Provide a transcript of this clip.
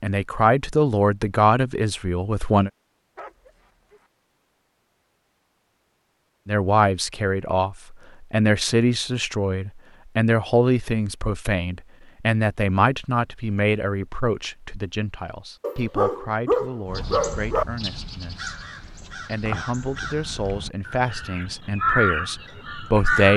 And they cried to the Lord, the God of Israel, with one accord. Their wives carried off, and their cities destroyed, and their holy things profaned, and that they might not be made a reproach to the Gentiles. People cried to the Lord with great earnestness, and they humbled their souls in fastings and prayers, both day